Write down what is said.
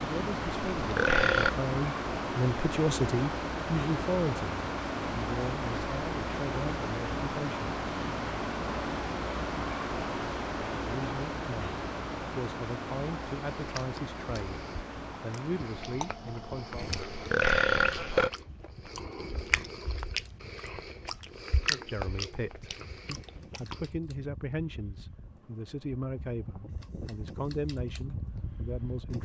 Where does the story go? Time and impetuosity usually finds him, either in a tower of treasure or occupation. Amusement Man was of a kind to advertise his trade, and ruthlessly in contrast of Jeremy Pitt, had quickened his apprehensions of the city of Maracaibo and his condemnation of the admiral's